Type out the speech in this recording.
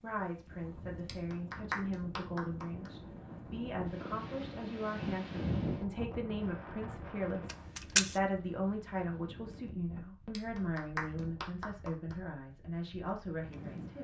"Rise, Prince," said the Fairy, touching him with the golden branch. "Be as accomplished as you are handsome, and take the name of Prince Peerless, since that is the only title which will suit you now." He looked at her admiringly when the Princess opened her eyes, and as she also recognized